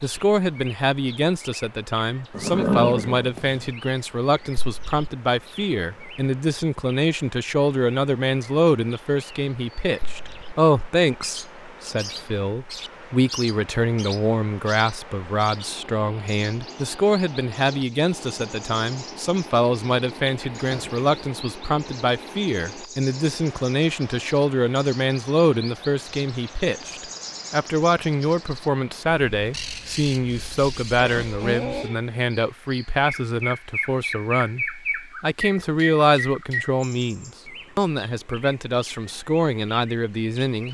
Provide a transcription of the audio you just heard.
The score had been heavy against us at the time. Some fellows might have fancied Grant's reluctance was prompted by fear and a disinclination to shoulder another man's load in the first game he pitched. "Oh, thanks," said Phil, weakly returning the warm grasp of Rod's strong hand. The score had been heavy against us at the time. Some fellows might have fancied Grant's reluctance was prompted by fear and a disinclination to shoulder another man's load in the first game he pitched. After watching your performance Saturday, seeing you soak a batter in the ribs and then hand out free passes enough to force a run, I came to realize what control means. That has prevented us from scoring in either of these innings